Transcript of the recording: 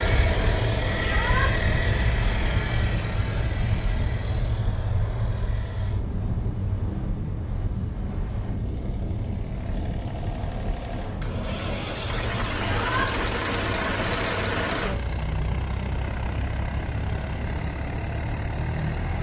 (no speech)